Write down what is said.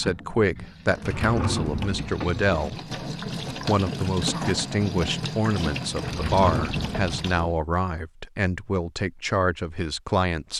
said Quigg that the counsel of Mr. Waddell, one of the most distinguished ornaments of the bar, has now arrived and will take charge of his client's